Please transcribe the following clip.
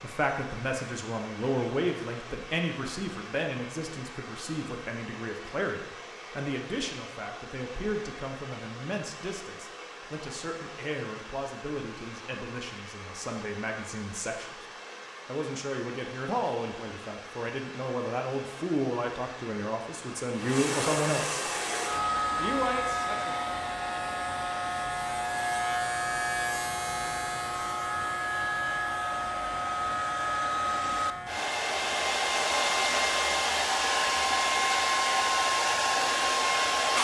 The fact that the messages were on a lower wavelength than any receiver then in existence could receive with any degree of clarity, and the additional fact that they appeared to come from an immense distance lent a certain air of plausibility to these ebullitions in the Sunday magazine sections. I wasn't sure you would get here at all, in point of fact, for I didn't know whether that old fool I talked to in your office would send you or someone else. You ain't such a...